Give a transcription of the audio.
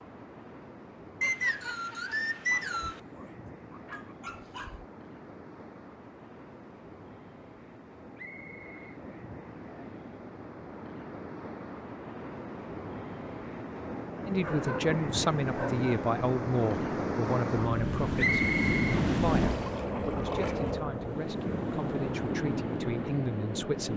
Ended with a general summing up of the year by Old Moore, or one of the minor prophets. Fire, but was just in time to rescue a confidential treaty between England and Switzerland.